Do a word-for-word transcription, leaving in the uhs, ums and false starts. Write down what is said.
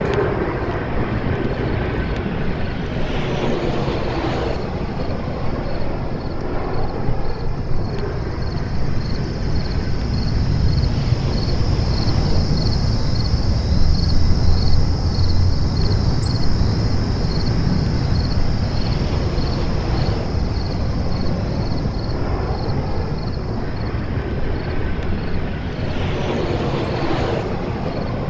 (no speech)